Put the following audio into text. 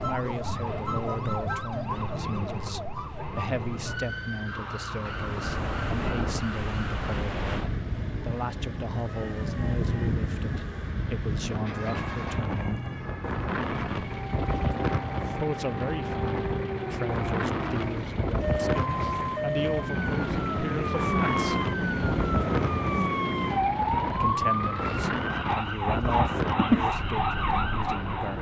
Arius heard the lower door turn on its hinges. A heavy step mounted the staircase and hastened along the corridor. The latch of the hovel was noisily lifted. It was Jondrette returning. Coats are very fine, trousers of deals with rabbit skins, and the overcoats of peers of France. Back in 10 minutes, and he ran off for the nearest gate of the museum garden.